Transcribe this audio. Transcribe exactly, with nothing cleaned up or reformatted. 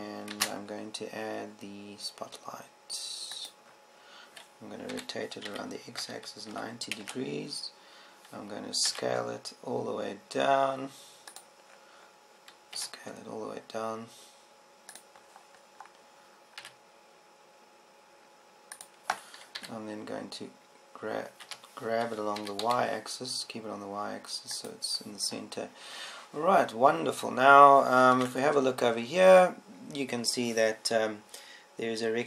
and I'm going to add the spotlight. I'm going to rotate it around the x-axis ninety degrees. I'm going to scale it all the way down, scale it all the way down, I'm then going to grab grab it along the y-axis, keep it on the y-axis so it's in the center. Alright, wonderful. Now um, if we have a look over here, you can see that um, there is a